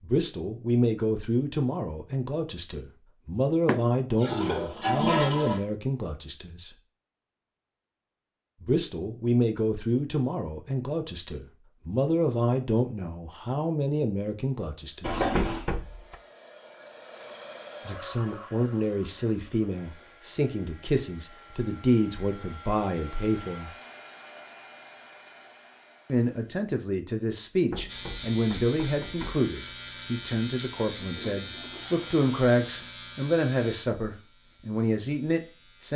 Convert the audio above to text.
Bristol we may go through tomorrow, and Gloucester. Mother of I don't know how many American Gloucesters. Bristol we may go through tomorrow, and Gloucester. Mother of I don't know how many American Gloucesters. Like some ordinary silly female, sinking to kisses, to the deeds one could buy and pay for. Listened attentively to this speech, and when Billy had concluded, he turned to the corporal and said, "Look to him, Craggs, and let him have his supper, and when he has eaten it,